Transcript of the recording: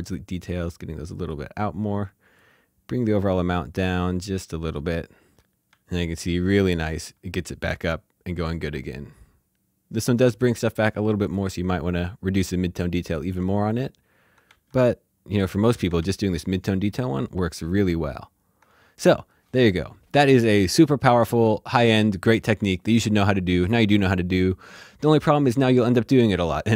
details, getting those a little bit out more. Bring the overall amount down just a little bit. And you can see really nice. It gets it back up and going good again. This one does bring stuff back a little bit more, so you might want to reduce the mid-tone detail even more on it. But, you know, for most people, just doing this mid-tone detail one works really well. So, there you go. That is a super powerful, high-end, great technique that you should know how to do. Now you do know how to do. The only problem is now you'll end up doing it a lot.